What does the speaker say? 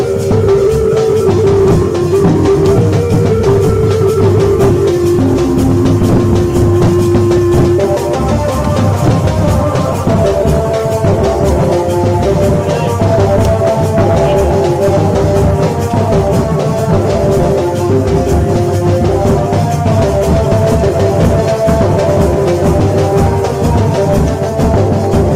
(no speech)